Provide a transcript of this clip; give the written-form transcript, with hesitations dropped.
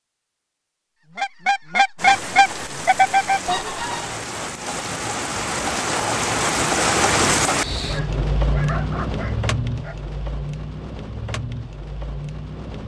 (no speech)